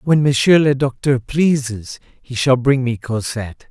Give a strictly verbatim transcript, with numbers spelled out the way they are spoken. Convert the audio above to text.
When Monsieur le Docteur pleases, he shall bring me Cosette.